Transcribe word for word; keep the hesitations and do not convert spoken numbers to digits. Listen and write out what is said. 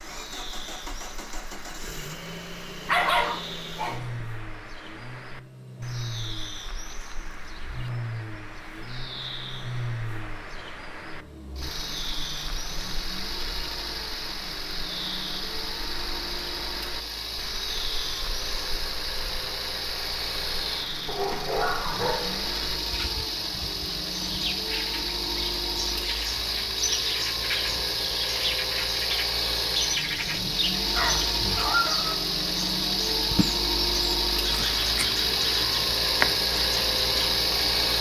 (no speech)